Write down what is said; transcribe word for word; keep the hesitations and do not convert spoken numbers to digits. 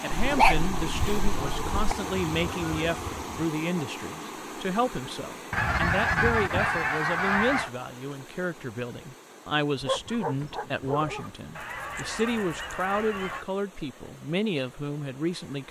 At Hampton, the student was constantly making the effort through the industries to help himself, and that very effort was of immense value in character building. I was a student at Washington. The city was crowded with colored people, many of whom had recently